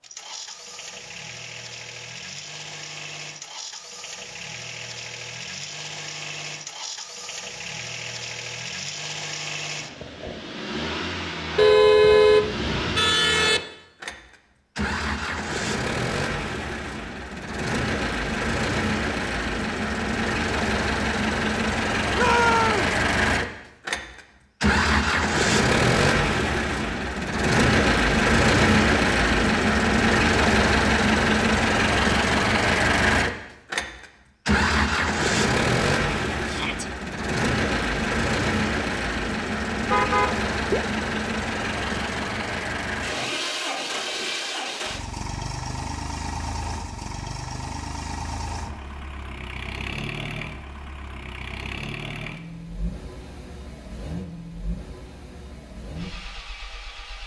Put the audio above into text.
(no speech)